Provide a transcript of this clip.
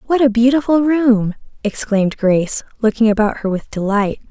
"What a beautiful room!" exclaimed Grace, looking about her with delight.